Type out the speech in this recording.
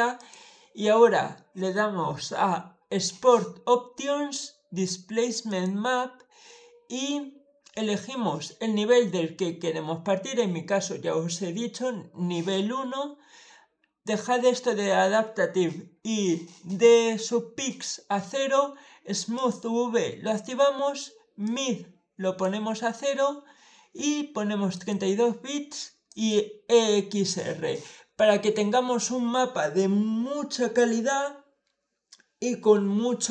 y ahora le damos a Sport Options, Displacement Map y elegimos el nivel del que queremos partir. En mi caso ya os he dicho, nivel 1. Dejad esto de Adaptative y de subpix a 0, Smooth V lo activamos, Mid lo ponemos a 0 y ponemos 32 bits y EXR para que tengamos un mapa de mucha calidad y con mucho